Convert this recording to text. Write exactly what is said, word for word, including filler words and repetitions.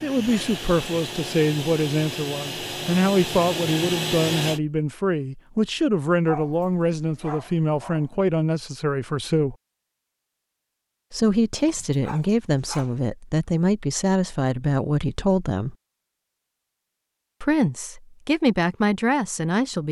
It would be superfluous to say what his answer was, and how he thought what he would have done had he been free, which should have rendered a long residence with a female friend quite unnecessary for Sue. So he tasted it and gave them some of it, that they might be satisfied about what he told them. "Prince, give me back my dress, and I shall be